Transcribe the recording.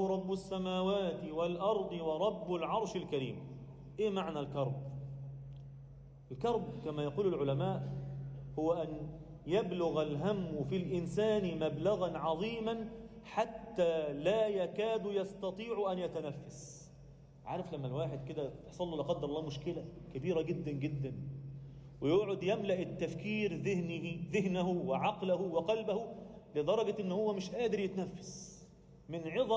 رب السماوات والأرض ورب العرش الكريم. إيه معنى الكرب؟ الكرب كما يقول العلماء هو أن يبلغ الهم في الإنسان مبلغا عظيما حتى لا يكاد يستطيع أن يتنفس. عارف لما الواحد كده تحصل له لا قدر الله مشكلة كبيرة جدا جدا ويقعد يملأ التفكير ذهنه وعقله وقلبه لدرجة أنه هو مش قادر يتنفس من عظم